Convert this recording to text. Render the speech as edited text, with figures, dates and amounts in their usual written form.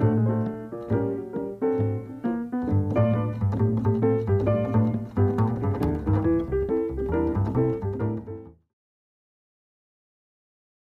(no speech)